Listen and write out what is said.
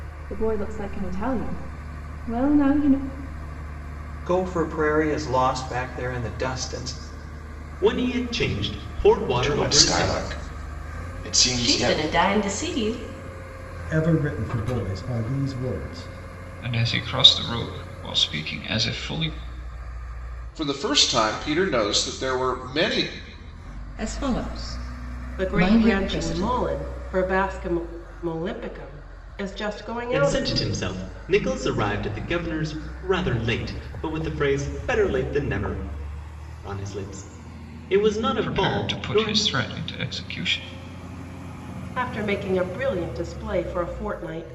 The boy looks like an Italian. Well, now you know. Gopher Prairie is lost back there in the dust, and when he had changed, poured water over his Skylark. It seems she's been dying to see you. Ever written for boys are these words. And as he crossed the road, while speaking as if fully... For the first time, Peter noticed that there were many... As follows. The great-grandson Mullen for Bascom Olympica is just going out. And said to himself, Nicholas arrived at the governor's rather late, but with the phrase, better late than never, on his lips. It was not a ball to put his threat into execution. After making a brilliant display for a fortnight,